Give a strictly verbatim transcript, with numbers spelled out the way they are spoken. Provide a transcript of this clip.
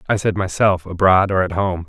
I said myself, abroad or at home.